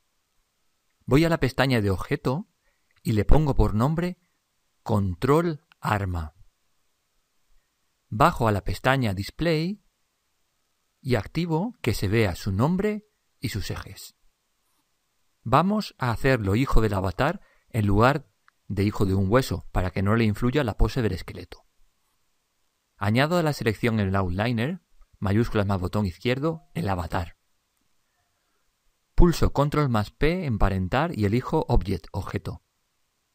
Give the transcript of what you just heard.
Voy a la pestaña de objeto y le pongo por nombre control arma. Bajo a la pestaña display y activo que se vea su nombre y sus ejes. Vamos a hacerlo hijo del avatar en lugar de hijo de un hueso para que no le influya la pose del esqueleto. Añado a la selección en el outliner, mayúsculas más botón izquierdo, el avatar. Pulso Control más P, emparentar y elijo Object, objeto.